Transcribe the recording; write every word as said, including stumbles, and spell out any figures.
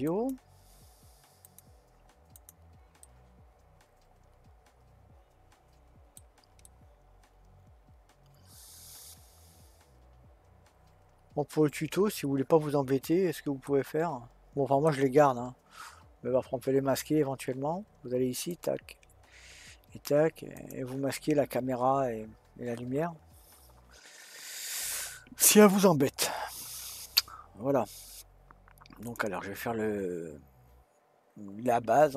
fuel. Bon, pour le tuto, si vous voulez pas vous embêter, est-ce que vous pouvez faire? Bon, enfin moi je les garde, hein. Mais bah, on peut les masquer éventuellement. Vous allez ici, tac, et tac, et vous masquez la caméra et, et la lumière. Si elle vous embête. Voilà. Donc alors je vais faire le la base.